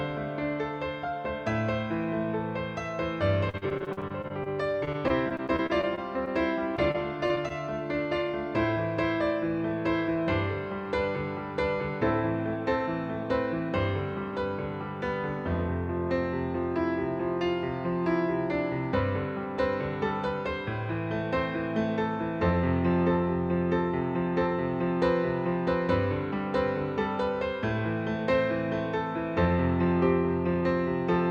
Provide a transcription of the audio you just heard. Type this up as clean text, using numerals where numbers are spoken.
(no speech)